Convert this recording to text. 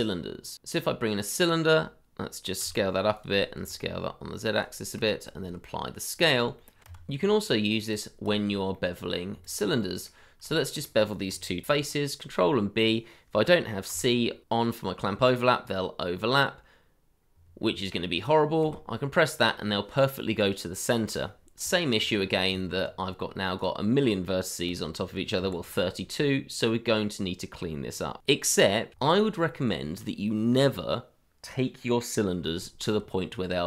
cylinders. So if I bring in a cylinder, let's just scale that up a bit and scale that on the Z-axis a bit and then apply the scale. You can also use this when you're beveling cylinders. So let's just bevel these two faces, Control and B. If I don't have C on for my clamp overlap, they'll overlap, which is going to be horrible. I can press that and they'll perfectly go to the center. Same issue again that I've now got a million vertices on top of each other, well 32, so we're going to need to clean this up. Except I would recommend that you never take your cylinders to the point where they are